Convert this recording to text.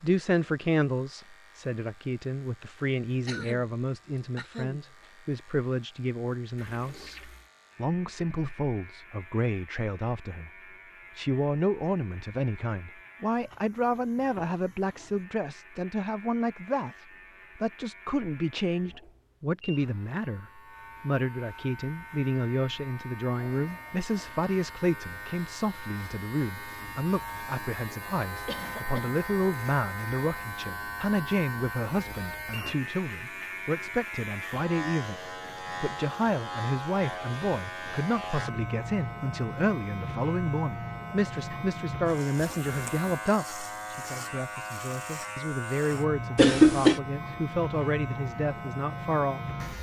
"Do send for candles," said Rakitin, with the free and easy air of a most intimate friend, who is privileged to give orders in the house. Long simple folds of grey trailed after her. She wore no ornament of any kind. "Why, I'd rather never have a black silk dress than to have one like that. That just couldn't be changed." "What can be the matter?" muttered Rakitin, leading Alyosha into the drawing room. Mrs. Thaddeus Clayton came softly into the room and looked with apprehensive eyes upon the little old man in the rocking chair. Hannah Jane, with her husband and 2 children, were expected on Friday evening, but Jehiel and his wife and boy could not possibly get in until early in the following morning. Mistress Darling, a messenger has galloped up," she called breathless and joyful. These were the very words of the old profligate, who felt already that his death was not far off.